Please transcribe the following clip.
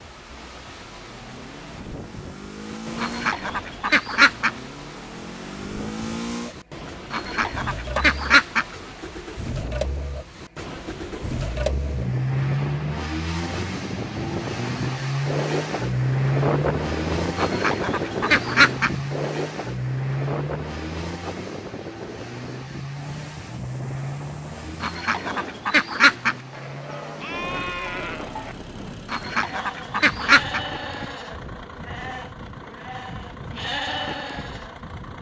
(no speech)